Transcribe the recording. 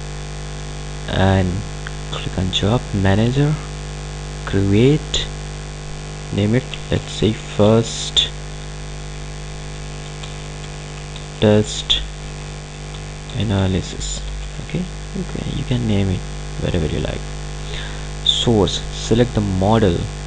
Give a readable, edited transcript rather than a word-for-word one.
and click on Job Manager, create, name it, let's say first test analysis. Okay, you can name it whatever you like. Source, select the model